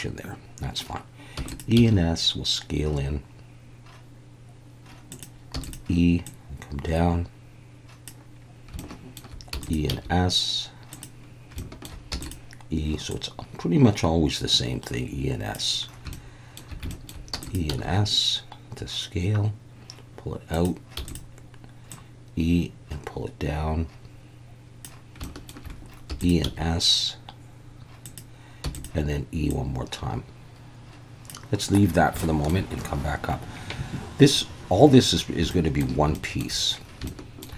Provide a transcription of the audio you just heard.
in there. That's fine. E and S will scale in. E come down. E and S. E, so it's pretty much always the same thing, E and S. E and S to scale, pull it out, E and pull it down, E and S, and then E one more time. Let's leave that for the moment and come back up. All this is going to be one piece.